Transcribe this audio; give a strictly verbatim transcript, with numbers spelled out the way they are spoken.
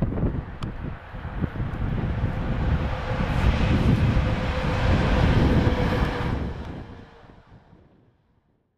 (no speech)